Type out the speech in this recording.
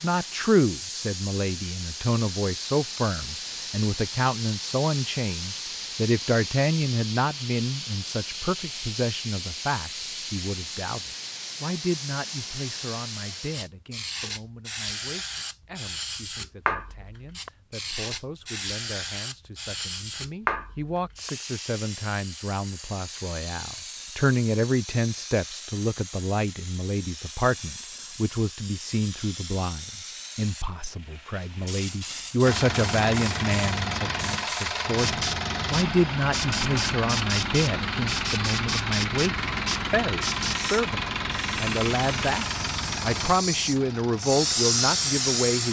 "Not true," said Milady, in a tone of voice so firm, and with a countenance so unchanged, that if D'Artagnan had not been in such perfect possession of the facts, he would have doubted. "Why did not you place her on my bed against the moment of my waking?" "Aramis, you think that D'Artagnan, that Porthos would lend their hands to such an infamy?" He walked 6 or 7 times round the Place Royale, turning at every 10 steps to look at the light in Milady's apartment, which was to be seen through the blinds. "Impossible!" cried Milady. "You are such a valiant man, and such an active swordsman. Why did not you place her on my bed against the moment of my waking?" "Fairies, servants, and a lad that! I promise you in a revolt will not give away his